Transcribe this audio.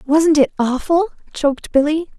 "Wasn't it awful?" choked Billy.